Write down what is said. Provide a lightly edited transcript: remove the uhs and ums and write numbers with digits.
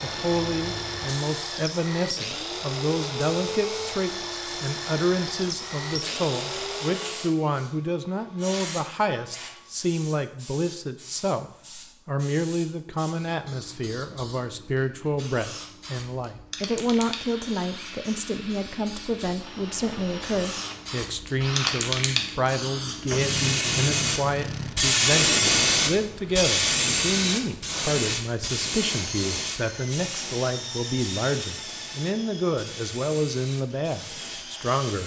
the holy and most evanescent of those delicate traits and utterances of the soul, which to one who does not know the highest seem like bliss itself, are merely the common atmosphere of our spiritual breath and life. If it were not killed tonight, the instant he had come to prevent would certainly occur. The extremes of unbridled gaiety and of quiet adventure live together. Between me parted my suspicion to you that the next life will be larger, and in the good as well as in the bad, stronger